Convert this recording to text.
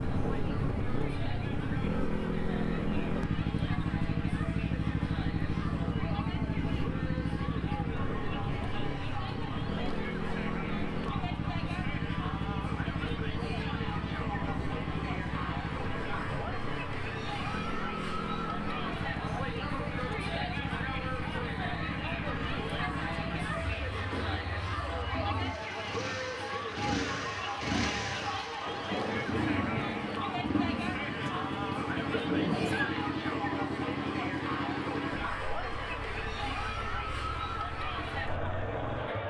(no speech)